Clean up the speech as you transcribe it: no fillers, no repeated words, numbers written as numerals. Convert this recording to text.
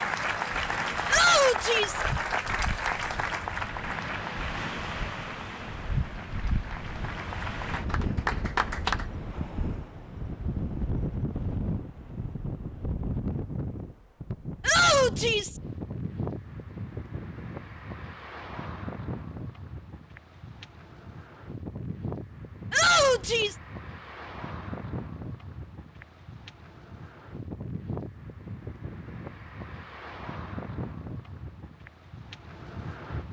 Oh, jeez. Oh, jeez. Oh, jeez.